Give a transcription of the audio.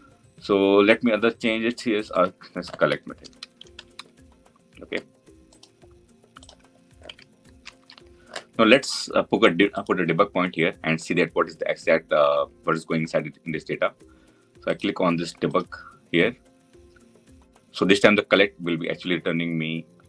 So let me other change it here as collect method. Okay. Now let's put a debug point here and see that what is the exact what is going inside in this data. So I click on this debug here. So this time the collect will be actually returning me